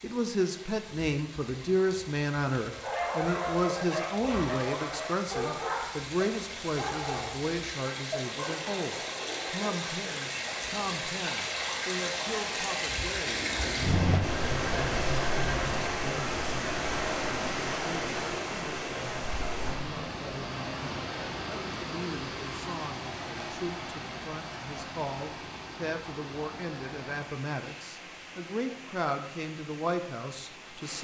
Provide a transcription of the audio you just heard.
It was his pet name for the dearest man on earth, and it was his only way of expressing the greatest pleasure his boyish heart was able to hold. Tom Penn, Tom Penn, they have killed Papa Jerry. Troop to the front was called after the war ended at Appomattox. A great crowd came to the White House to see